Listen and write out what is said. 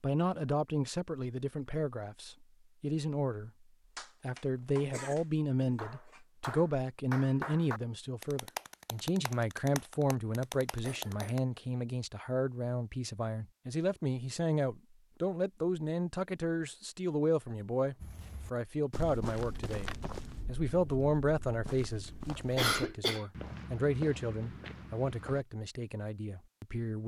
by not adopting separately the different paragraphs. It is in order, after they have all been amended, to go back and amend any of them still further. In changing my cramped form to an upright position, my hand came against a hard, round piece of iron. As he left me, he sang out, "Don't let those Nantucketers steal the whale from you, boy, for I feel proud of my work today." As we felt the warm breath on our faces, each man checked his oar. And right here, children, I want to correct a mistaken idea. Superior